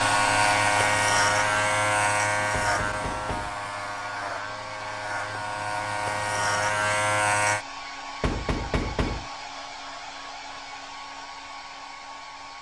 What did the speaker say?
(no speech)